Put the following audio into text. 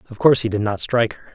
Of course he did not strike her.